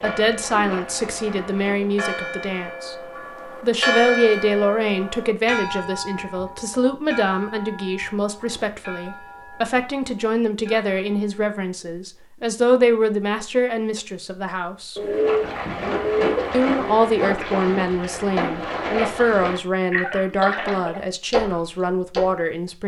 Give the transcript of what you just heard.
A dead silence succeeded the merry music of the dance. The Chevalier de Lorraine took advantage of this interval to salute Madame and De Guiche most respectfully, affecting to join them together in his reverences, as though they were the master and mistress of the house. Soon all the earth-born men were slain, and the furrows ran with their dark blood as channels run with water in spring.